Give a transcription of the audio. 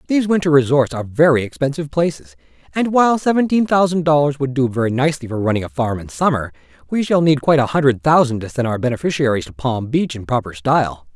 These winter resorts are very expensive places, and while $17,000 would do very nicely for running a farm in summer, we shall need quite $100,000 to send our beneficiaries to Palm Beach in proper style.